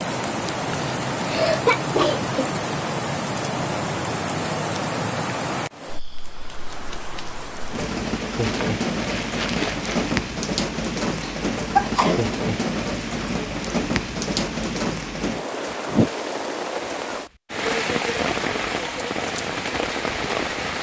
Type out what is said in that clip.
(no speech)